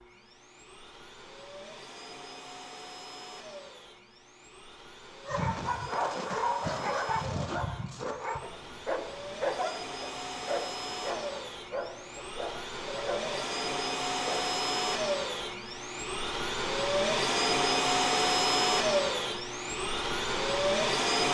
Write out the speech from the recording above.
(no speech)